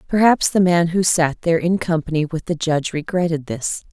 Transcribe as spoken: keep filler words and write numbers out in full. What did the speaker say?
Perhaps the man who sat there in company with the judge regretted this.